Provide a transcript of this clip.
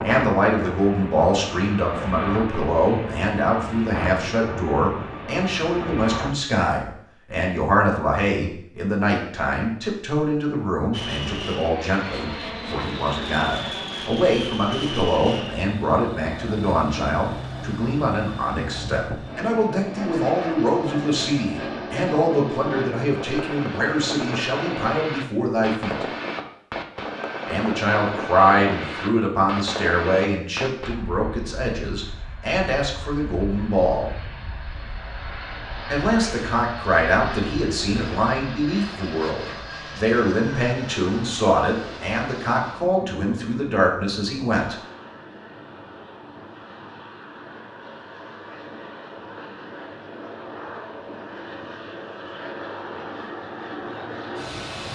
and the light of the golden ball streamed up from under her pillow and out through the half-shut door and showing the western sky, and Yoharneth Lahai, in the night time, tiptoed into the room and took the ball gently, for he was a god, away from under the pillow and brought it back to the Dawn Child to gleam on an onyx step. And I will deck thee with all the robes of the sea, and all the plunder that I have taken in rare cities shall be piled before thy feet. And the child cried and threw it upon the stairway and chipped and broke its edges and asked for the golden ball. At last the cock cried out that he had seen it lying beneath the world. There Limpang Tung sought it, and the cock called to him through the darkness as he went.